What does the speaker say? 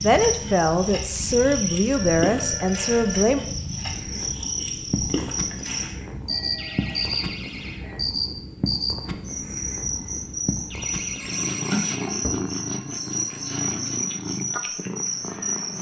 Then it fell that Sir Bleoberis and Sir Blame...